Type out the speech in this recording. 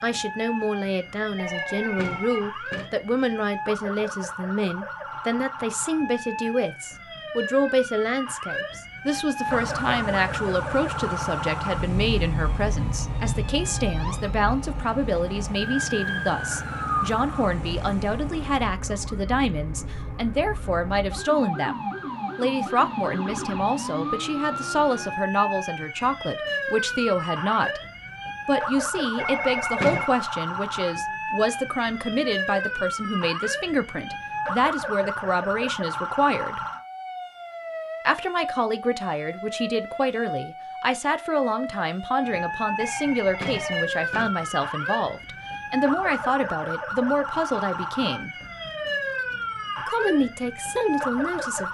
I should no more lay it down as a general rule that women write better letters than men, than that they sing better duets, or draw better landscapes. This was the first time an actual approach to the subject had been made in her presence. As the case stands, the balance of probabilities may be stated thus. John Hornby undoubtedly had access to the diamonds, and therefore might have stolen them. Lady Throckmorton missed him also, but she had the solace of her novels and her chocolate, which Theo had not. But you see, it begs the whole question, which is, was the crime committed by the person who made this fingerprint? That is where the corroboration is required. After my colleague retired, which he did quite early, I sat for a long time pondering upon this singular case in which I found myself involved, and the more I thought about it, the more puzzled I became. Commonly takes so little notice of